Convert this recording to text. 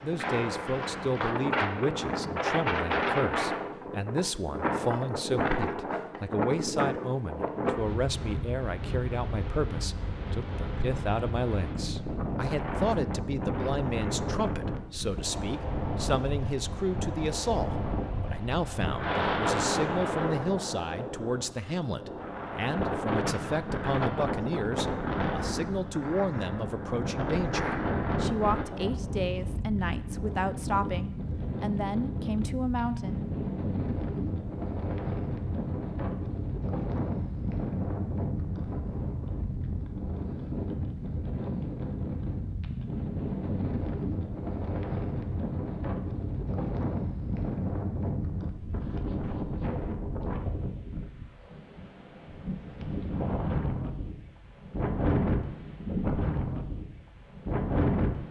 those days folks still believed in witches and trembled at a curse, and this one, falling so quick, like a wayside omen, to arrest me ere I carried out my purpose, took the pith out of my legs. I had thought it to be the blind man's trumpet, so to speak, summoning his crew to the assault, but I now found that it was a signal from the hillside towards the hamlet, and, from its effect upon the buccaneers, a signal to warn them of approaching danger. She walked 8 days and nights without stopping, and then came to a mountain.